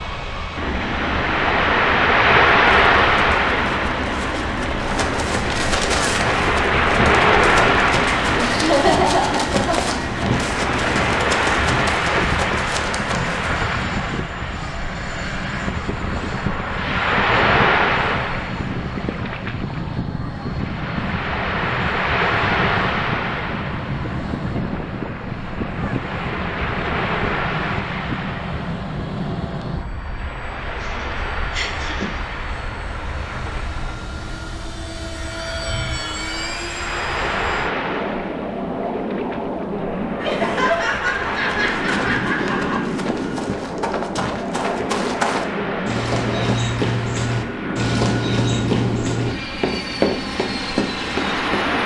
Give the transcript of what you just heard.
(no speech)